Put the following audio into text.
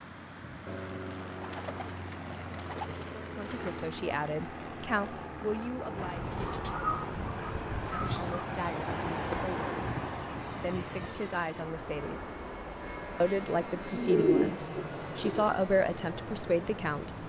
Monte Cristo, she added, "Count, will you oblige me?" Almost staggered at these simple words. Then he fixed his eyes on Mercedes. Loaded like the preceding ones. She saw Aubert attempt to persuade the Count,